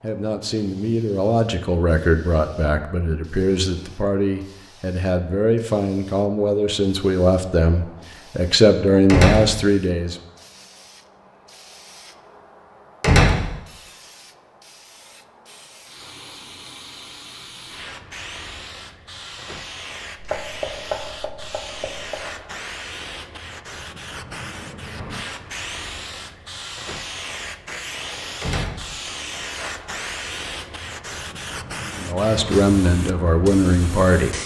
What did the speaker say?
I have not seen the meteorological record brought back, but it appears that the party had had very fine, calm weather since we left them, except during the last 3 days. The last remnant of our wintering party.